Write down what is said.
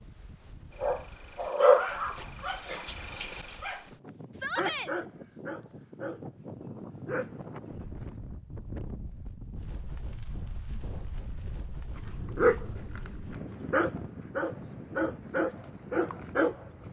(no speech)